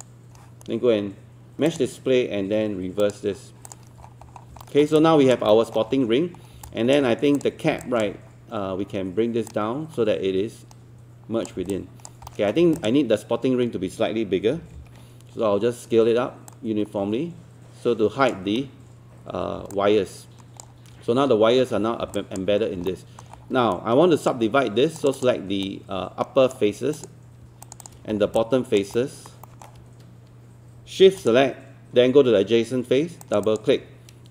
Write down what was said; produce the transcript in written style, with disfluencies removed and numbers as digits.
Then go and mesh display and then reverse this. Okay, so now we have our spotting ring, and then I think the cap, right, we can bring this down so that it is merged within. Okay, I think I need the spotting ring to be slightly bigger, so I'll just scale it up uniformly so to hide the wires. So now the wires are now embedded in this. Now I want to subdivide this, so select the upper faces and the bottom faces, shift select, then go to the adjacent face, double click,